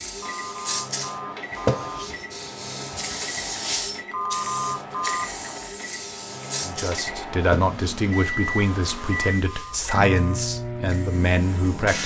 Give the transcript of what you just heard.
Just did I not distinguish between this pretended science and the men who practice